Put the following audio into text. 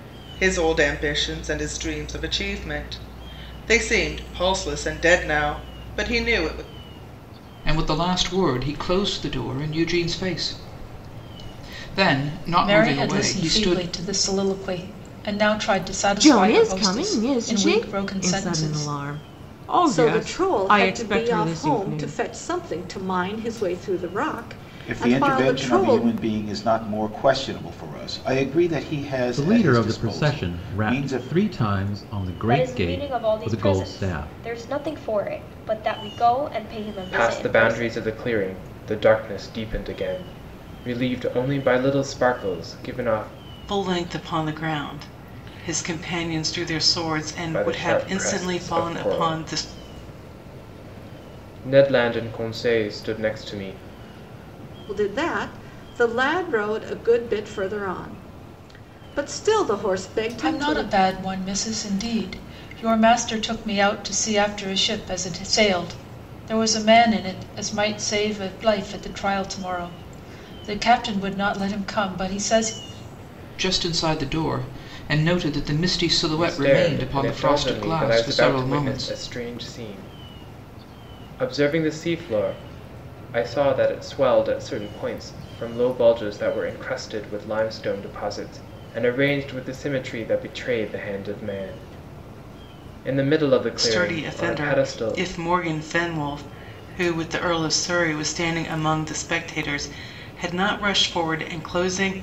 his old ambitions and his dreams of achievement. They seemed pulseless and dead now, but he knew it. And with the last word he closed the door in Eugene's face. Then, not moving away, he stood... Mary had listened feebly to this soliloquy, and now tried to satisfy her hostess in weak, broken sentences. Oh, so yes. The troll had to be off home to fetch something to mine his way through the rock. If the intervention of a human being is not more questionable for us, I agree that he has the leader of the procession rapped 3 times on the great gate with a gold staff. There's nothing for it, but that we go and pay him a visit. Past the boundaries of the clearing, the darkness deepened again, relieved only by little sparkles given off full length upon the ground. His companions drew their swords and would have instantly fallen upon this. Ned Land and Conseil stood next to me. Well, did that, the lad rode a good bit further on. But still the horse begged him. I'm not a bad one, missus, indeed. Your master took me out to see after a ship as it sailed. There was a man in it as might save a life at the trial tomorrow. The captain would not let him come, but he says... Just inside the door, and noted that the misty silhouette remained upon the frosted glass for several moments. A strange scene. Observing the seafloor, I saw that it swelled at certain points from low bulges that were encrusted with limestone deposits and arranged with the symmetry that betrayed the hand of man. In the middle of the clearing, on a pedestal, if Morgan Fenwolf, who with the Earl of Surrey was standing among the spectators, had not rushed forward and closing